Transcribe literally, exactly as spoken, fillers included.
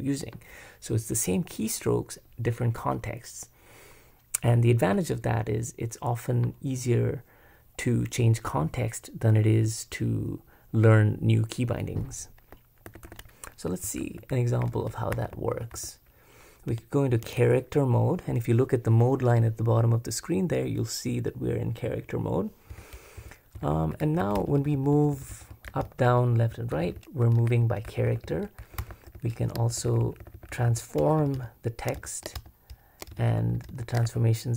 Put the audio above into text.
using. So it's the same keystrokes, different contexts. And the advantage of that is it's often easier to change context than it is to learn new key bindings. So let's see an example of how that works. We could go into character mode, and if you look at the mode line at the bottom of the screen there, you'll see that we're in character mode. Um, and now when we move up, down, left, and right, we're moving by character. We can also transform the text, and the transformations